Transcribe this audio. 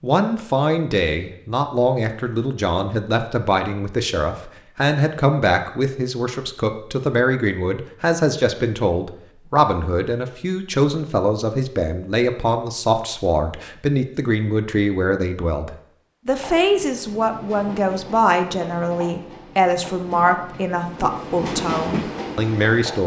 One fine day, not long after Little John had left abiding with the Sheriff, and had come back with his worship's cook to the merry greenwood, as has just been told, Robin Hood and a few chosen fellows of his band lay upon the soft sward beneath the greenwood tree where they dwelled. "The face is what one goes by, generally," Alice remarked in a thoughtful tone. Telling Mary's story.